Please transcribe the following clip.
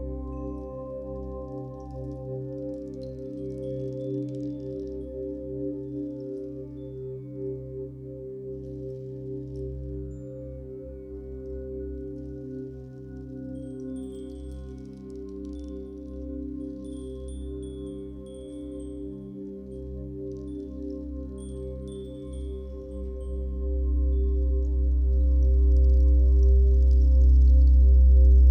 (no speech)